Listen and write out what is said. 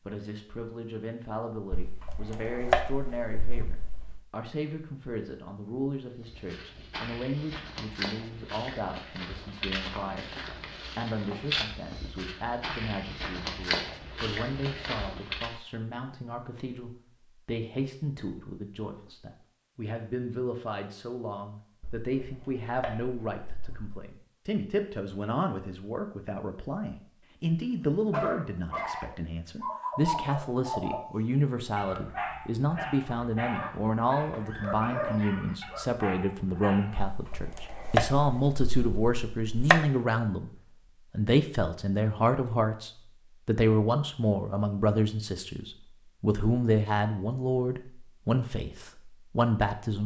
But as this privilege of infallibility was a very extraordinary favour, our Saviour confers it on the rulers of his Church in a language which removes all doubt from the sincere inquirer, and under circumstances which add to the majesty of his will. But when they saw the cross surmounting our cathedral, they hastened to it with a joyful step. We have been vilified so long that they think we have no right to complain." Timmy Tiptoes went on with his work without replying. Indeed, the little bird did not expect an answer. This Catholicity, or universality, is not to be found in any, or in all, of the combined communions separated from the Roman Catholic Church. They saw a multitude of worshippers kneeling around them, and they felt in their heart of hearts that they were once more among brothers and sisters, with whom they had one Lord, one faith, one baptism,